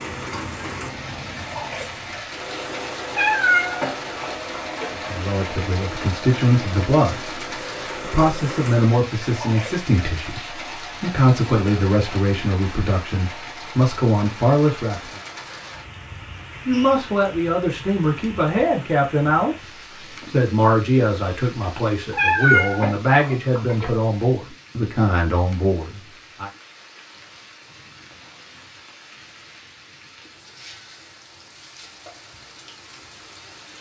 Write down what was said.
relatively what the constituents of the blood, the process of metamorphosis in existing tissue, and consequently the restoration or reproduction must go on far less rapidly. "You must let the other steamer keep ahead, Captain Alice," said Margie as I took my place at the wheel when the baggage had been put on board. The kind on board.